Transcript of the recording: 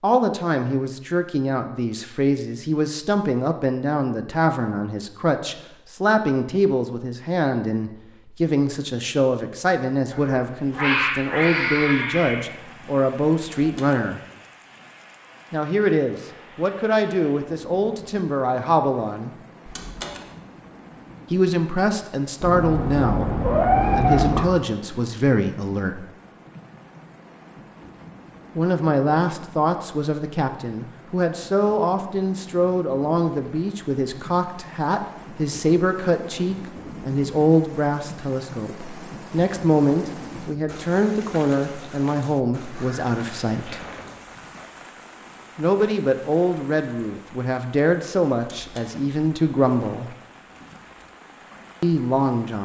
All the time he was jerking out these phrases, he was stumping up and down the tavern on his crutch, slapping tables with his hand, and giving such a show of excitement as would have convinced an Old Bailey judge or a Bow Street runner. Now here it is. What could I do with this old timber I hobble on? He was impressed and startled now, and his intelligence was very alert. One of my last thoughts was of the captain, who had so often strode along the beach with his cocked hat, his saber-cut cheek, and his old brass telescope. Next moment, we had turned the corner, and my home was out of sight. Nobody but old Redruth would have dared so much as even to grumble. Long John.